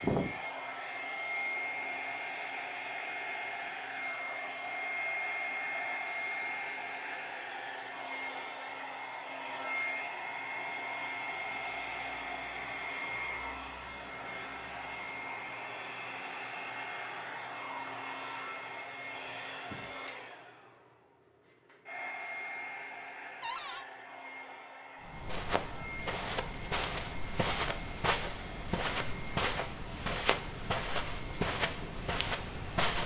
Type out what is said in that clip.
(no speech)